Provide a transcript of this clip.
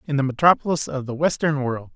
in the metropolis of the Western world.